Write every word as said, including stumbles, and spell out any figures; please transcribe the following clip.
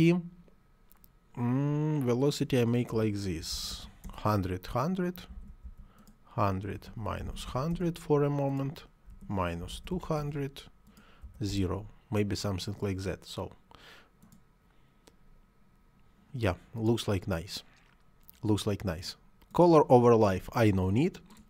mm, velocity I make like this, one hundred, one hundred, one hundred minus one hundred for a moment, minus two hundred, zero, maybe something like that. So yeah, looks like nice, looks like nice. Color over life I no need,